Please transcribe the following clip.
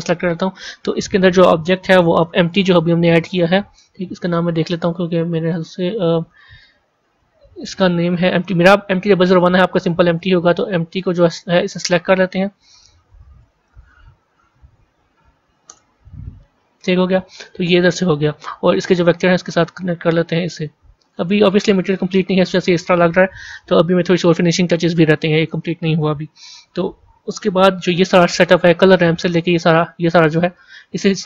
Select करता हूँ तो इसके अंदर जो ऑब्जेक्ट है वो अब एम्प्टी जो अभी हमने ऐड किया है, ठीक, इसका नाम मैं देख लेता हूँ क्योंकि मेरे हाथ से इसका नेम है एम्प्टी, मेरा एम्प्टी 001 है, आपका सिंपल एम्प्टी होगा। तो एम्प्टी को जो है इसे सेलेक्ट कर लेते हैं, ठीक हो गया। तो ये इधर से हो गया और इसके जो वेक्टर है इसके साथ कनेक्ट कर लेते हैं इसे। अभी ऑब्वियसली मटेरियल कंप्लीट नहीं है, इस वजह से इस तरह लग रहा है, तो अभी मैं थोड़ी सी और फिनिशिंग टचेस भी रहते हैं, ये कंप्लीट नहीं हुआ अभी। तो उसके बाद जो ये सारा सेटअप है कलर रैम्प से लेके ये सारा जो है इसे